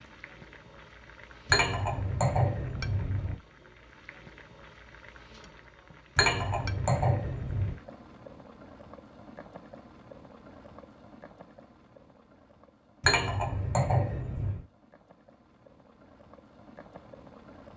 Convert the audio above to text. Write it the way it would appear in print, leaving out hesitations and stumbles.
(no speech)